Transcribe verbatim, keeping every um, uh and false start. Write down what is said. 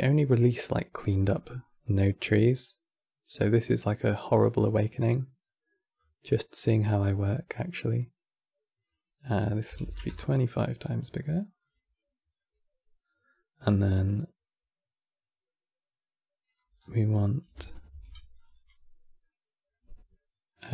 only release like cleaned up node trees, so this is like a horrible awakening. Just seeing how I work actually. Uh, this must be twenty-five times bigger. And then we want